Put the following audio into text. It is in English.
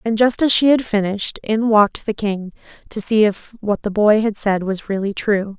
And just as she had finished, in walked the king, to see if what the boy had said was really true.